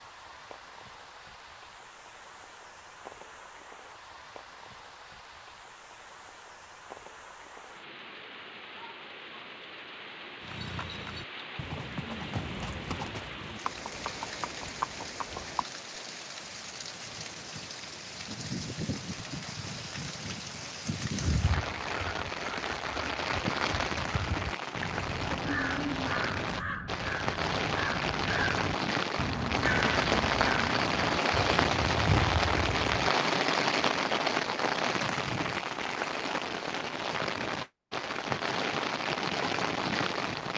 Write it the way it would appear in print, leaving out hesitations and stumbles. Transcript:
(no speech)